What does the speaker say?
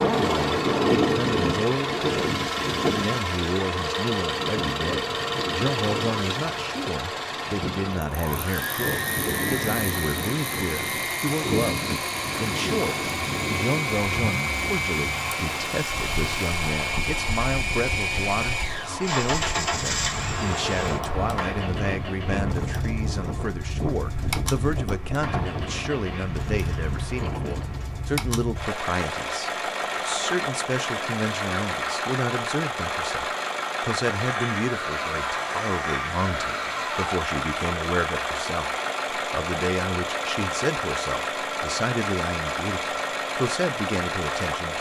Ele canonizou a man who wore his new one every day. Joe Holzon was not sure that he did not have his hair curled. His eyes were very clear. He wore gloves. In short, Jean Valjean cordially detested this young man. Its mild breath of water seemed an ocean to them. In the shadowy twilight and the vague band of trees on the further shore, the verge of a continent was surely none that they had ever seen before. Certain little proprieties, certain special conventionalities were not observed by Cosette. Cosette had been beautiful for a tolerably long time before she became aware of it herself. Of the day on which she had said to herself, "Decidedly I am beautiful," Cosette began to pay attention